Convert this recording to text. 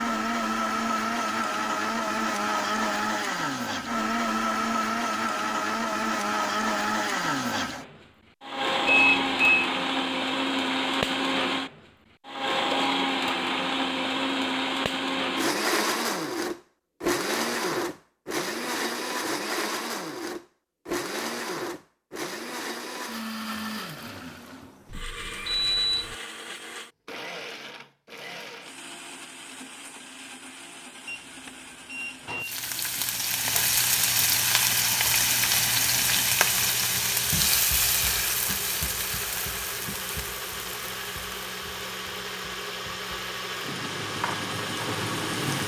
(no speech)